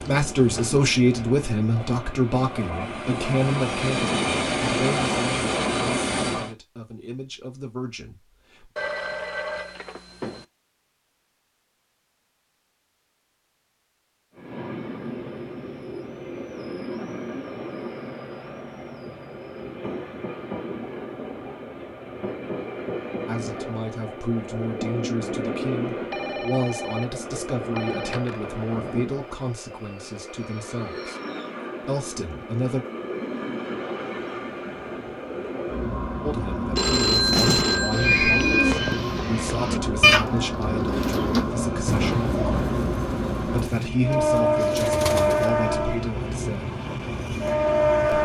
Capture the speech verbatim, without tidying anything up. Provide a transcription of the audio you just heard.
Masters associated with him, Doctor Bakken, a canon of Canterbury, of an image of the Virgin. As it might have proved more dangerous to the king, was, on its discovery, attended with more fatal consequences to themselves. Elston, another, told him that he was one of the royal prophets who sought to establish idolatry with the succession of the crown, but that he himself would justify all that Plato had said.